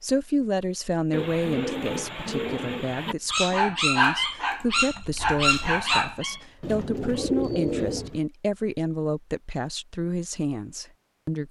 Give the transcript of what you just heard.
So few letters found their way into this particular bag that Squire James, who kept the store and post office, felt a personal interest in every envelope that passed through his hands. Under